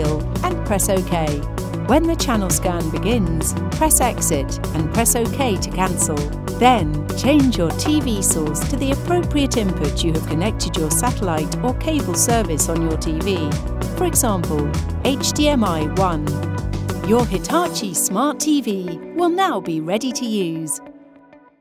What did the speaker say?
and press OK. When the channel scan begins, press Exit and press OK to cancel. Then, change your TV source to the appropriate input you have connected your satellite or cable service on your TV. For example, HDMI 1. Your Hitachi Smart TV will now be ready to use.